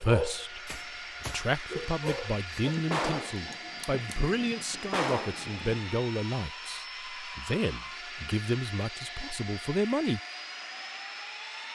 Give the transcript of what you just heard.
First, a track for public by Din and Tinsel, by brilliant skyrockets and Bengola lights. Then, give them as much as possible for their money.